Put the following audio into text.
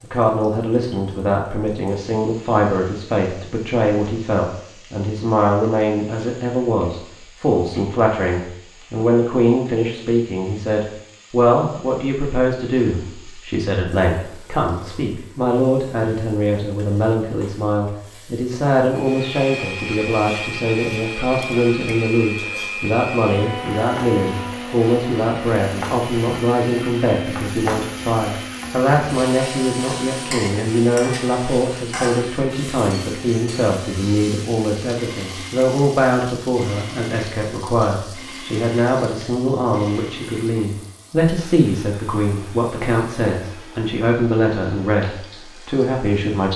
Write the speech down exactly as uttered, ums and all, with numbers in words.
The cardinal had listened without permitting a single fibre of his face to betray what he felt, and his smile remained as it ever was, false and flattering, and when the Queen finished speaking, he said, "Well, what do you propose to do?" She said at length, "Come, speak." "My lord," added Henrietta with a melancholy smile, "it is sad and almost shameful to be obliged to say that we have passed the winter in the Louvre, without money, without linen, almost without bread, and often not rising from bed because we wanted fire. Alas, my nephew is not yet king, and you know Laporte has told us twenty times that he himself is in need of almost everything." Though all bowed before her, as etiquette required, she had now but a single arm on which she could lean. "Let us see," said the Queen, "what the Count says," and she opened the letter and read, "Too happy should my